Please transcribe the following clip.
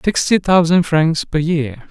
60,000 francs per year.